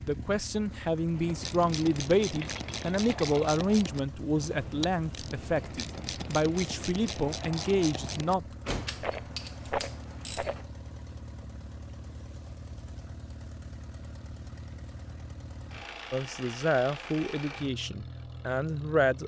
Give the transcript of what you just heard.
The question having been strongly debated, an amicable arrangement was at length effected, by which Filippo engaged not one's desire for education, and read